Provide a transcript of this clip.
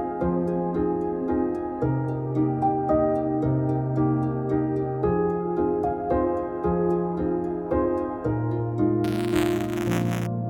(no speech)